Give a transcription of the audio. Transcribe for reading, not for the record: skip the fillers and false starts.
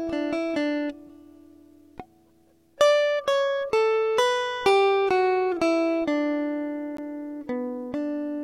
(no speech)